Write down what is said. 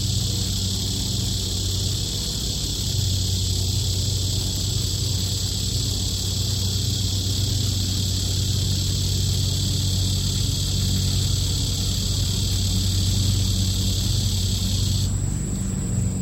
(no speech)